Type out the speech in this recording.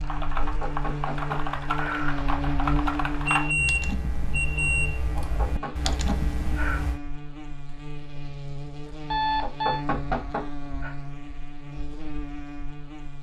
(no speech)